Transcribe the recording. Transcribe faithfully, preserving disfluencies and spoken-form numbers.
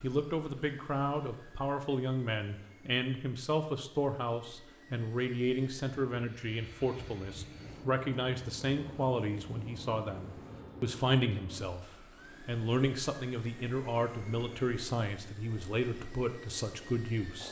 He looked over the big crowd of powerful young men, and, himself a storehouse and radiating center of energy and forcefulness, recognized the same qualities when he saw them. He was finding himself, and learning something of the inner art of military science that he was later to put to such good use.